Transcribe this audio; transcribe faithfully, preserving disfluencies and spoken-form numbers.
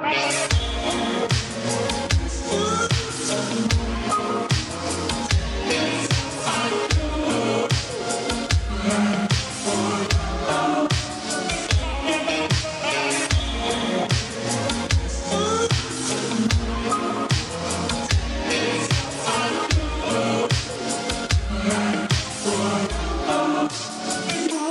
(no speech)